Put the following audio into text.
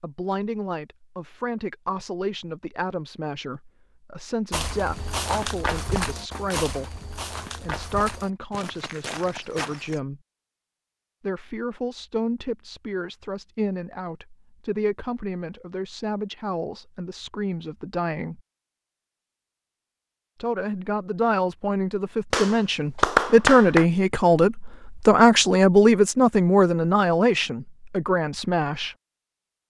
a blinding light, a frantic oscillation of the atom smasher, a sense of death, awful and indescribable, and stark unconsciousness rushed over Jim. Their fearful stone-tipped spears thrust in and out, to the accompaniment of their savage howls and the screams of the dying. Tota had got the dials pointing to the 5th dimension. Eternity, he called it, though actually I believe it's nothing more than annihilation, a grand smash.